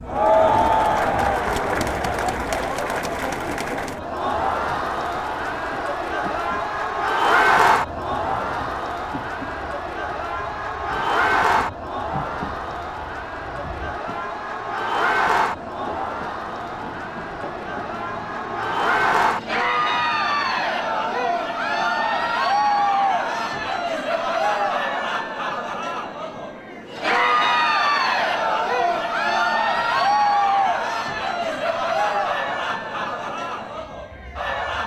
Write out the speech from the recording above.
(no speech)